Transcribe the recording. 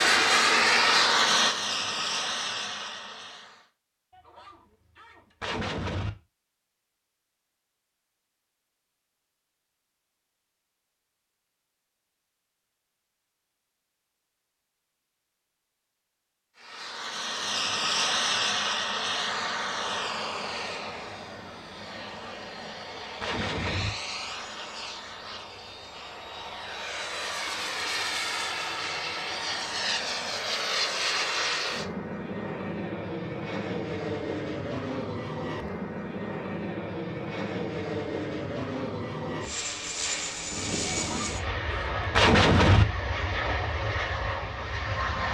(no speech)